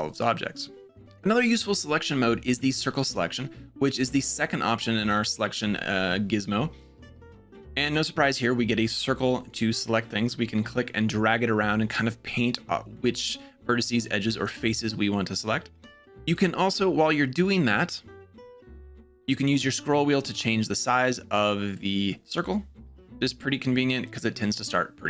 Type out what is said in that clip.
its objects. Another useful selection mode is the circle selection, which is the second option in our selection gizmo. And no surprise here, we get a circle to select things. We can click and drag it around and kind of paint which vertices, edges, or faces we want to select. You can also, while you're doing that, you can use your scroll wheel to change the size of the circle. This is pretty convenient because it tends to start pretty